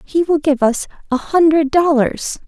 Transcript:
He will give us $100.